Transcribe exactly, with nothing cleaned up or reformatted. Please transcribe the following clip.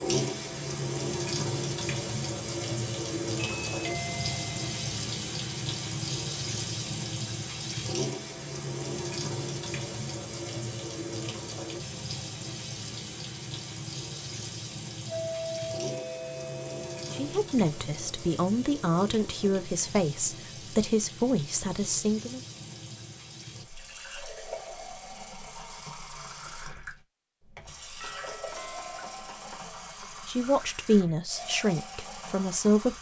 She had noticed beyond the ardent hue of his face that his voice had a singular... She watched Venus shrink from a silver